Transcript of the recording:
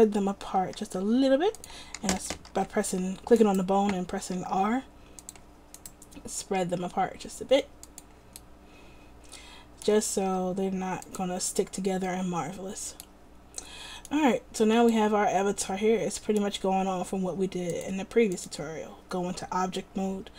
them apart just a little bit, and that's by clicking on the bone and pressing R. Spread them apart just a bit, just so they're not gonna stick together and marvelous. Alright, so now we have our avatar here. It's pretty much going on from what we did in the previous tutorial. Go into object mode,